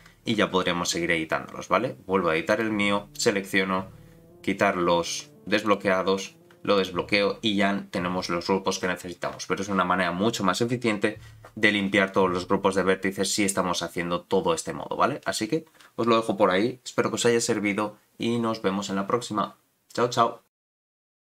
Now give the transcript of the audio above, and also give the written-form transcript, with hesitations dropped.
y ya podremos seguir editándolos, ¿vale? Vuelvo a editar el mío, selecciono, quitar los desbloqueados, lo desbloqueo y ya tenemos los grupos que necesitamos. Pero es una manera mucho más eficiente de limpiar todos los grupos de vértices si estamos haciendo todo este modo, ¿vale? Así que os lo dejo por ahí, espero que os haya servido y nos vemos en la próxima. Chao, chao.